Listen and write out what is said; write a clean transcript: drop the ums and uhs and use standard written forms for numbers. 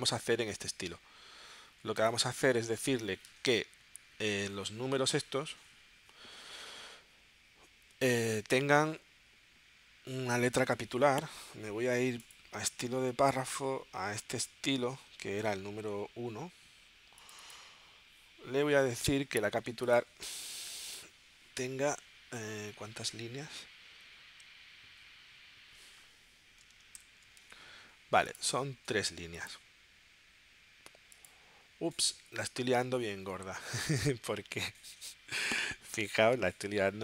vamos a hacer en este estilo. Lo que vamos a hacer es decirle que los números estos tengan una letra capitular. Me voy a ir a estilo de párrafo, a este estilo que era el número 1. Le voy a decir que la capitular tenga ¿cuántas líneas? Vale, son 3 líneas. Ups, la estoy liando bien gorda. Porque, fijaos, la estoy liando